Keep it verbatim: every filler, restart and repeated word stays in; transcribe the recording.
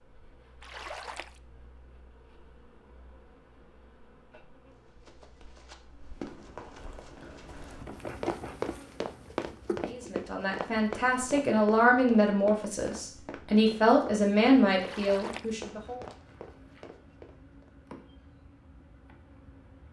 Amazement on that fantastic and alarming metamorphosis, and he felt as a man might feel who should behold.